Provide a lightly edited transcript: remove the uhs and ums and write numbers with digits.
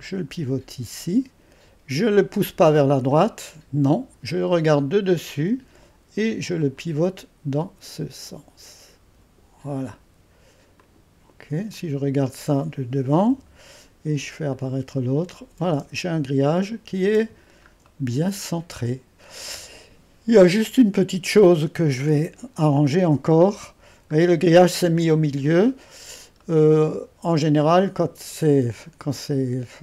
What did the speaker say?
je le pivote ici, je ne le pousse pas vers la droite, non, je le regarde de dessus et je le pivote dans ce sens. Voilà. Ok, si je regarde ça de devant et je fais apparaître l'autre, voilà, j'ai un grillage qui est bien centré. Il y a juste une petite chose que je vais arranger encore. Vous voyez, le grillage s'est mis au milieu. En général, quand c'est